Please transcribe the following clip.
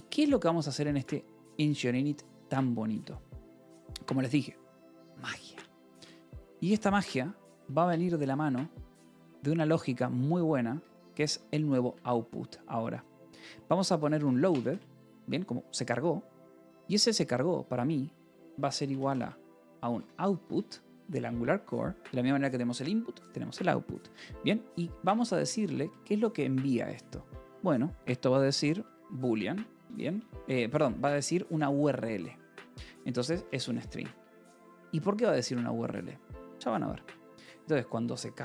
¿Qué es lo que vamos a hacer en este Ancient Init tan bonito? Como les dije, magia. Y esta magia va a venir de la mano de una lógica muy buena, que es el nuevo output ahora. Vamos a poner un loaded, bien, como se cargó, y ese se cargó para mí va a ser igual a un output del Angular Core, de la misma manera que tenemos el input, tenemos el output. Bien, y vamos a decirle qué es lo que envía esto. Bueno, esto va a decir boolean, bien, va a decir una URL. Entonces es un string. ¿Y por qué va a decir una URL? Ya van a ver. Entonces cuando se